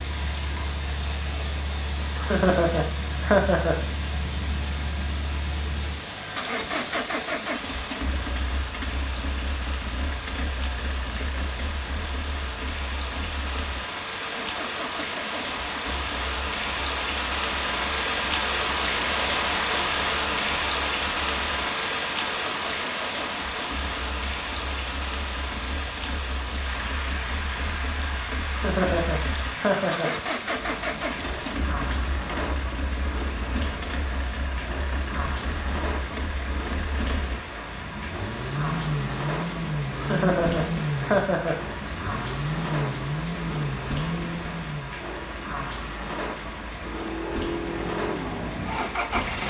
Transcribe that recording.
(no speech)